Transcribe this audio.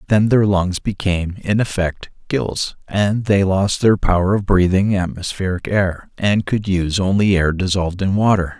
Then their lungs became, in effect, gills, and they lost their power of breathing atmospheric air, and could use only air dissolved in water.